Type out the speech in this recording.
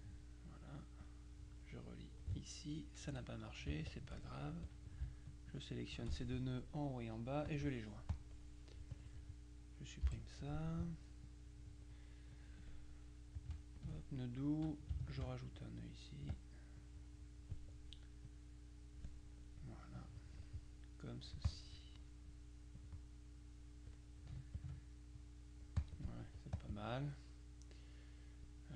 Voilà, je relie ici, ça n'a pas marché, c'est pas grave. Je sélectionne ces deux nœuds en haut et en bas et je les joins. Je supprime ça. Hop, nœud doux, je rajoute un nœud ici. Voilà, comme ceci. Ouais, c'est pas mal.